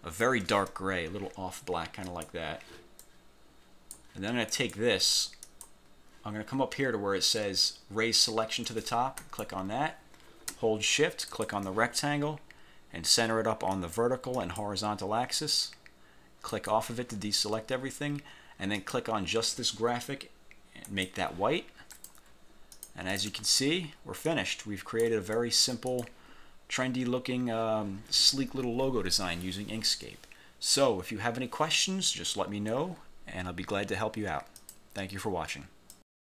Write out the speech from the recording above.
a very dark gray, a little off black, kind of like that. And then I'm going to take this, I'm going to come up here to where it says raise selection to the top, click on that, hold shift, click on the rectangle, and center it up on the vertical and horizontal axis. Click off of it to deselect everything, and then click on just this graphic and make that white. And as you can see, we're finished. We've created a very simple, trendy looking, sleek little logo design using Inkscape. So if you have any questions, just let me know, and I'll be glad to help you out. Thank you for watching.